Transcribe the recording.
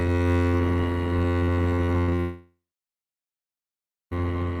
(no speech)